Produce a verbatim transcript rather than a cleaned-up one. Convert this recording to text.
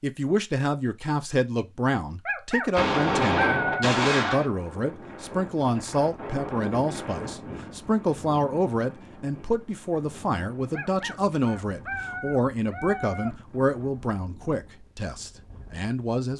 If you wish to have your calf's head look brown, take it up when tender, rub a little butter over it, sprinkle on salt, pepper, and allspice, sprinkle flour over it, and put before the fire with a Dutch oven over it, or in a brick oven where it will brown quick. Test. And was as